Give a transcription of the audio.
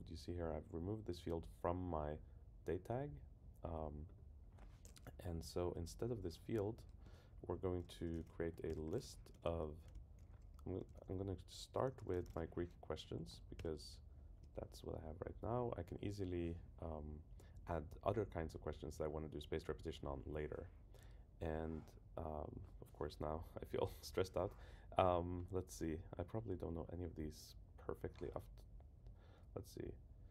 You see here I've removed this field from my date tag, and so instead of this field we're going to create a list of, I'm going to start with my Greek questions because that's what I have right now. I can easily add other kinds of questions that I want to do spaced repetition on later. And of course now I feel stressed out. Let's see, I probably don't know any of these perfectly. Let's see.